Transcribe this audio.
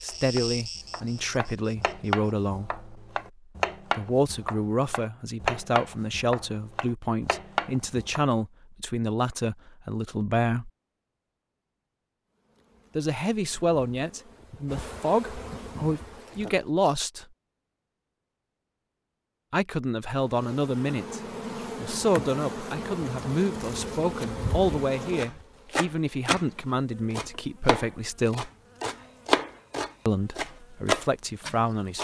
Steadily and intrepidly he rode along. The water grew rougher as he passed out from the shelter of Blue Point into the channel between the latter and Little Bear. There's a heavy swell on yet, and the fog? Oh, if you get lost... I couldn't have held on another minute. I was so done up, I couldn't have moved or spoken all the way here, even if he hadn't commanded me to keep perfectly still. A reflective frown on his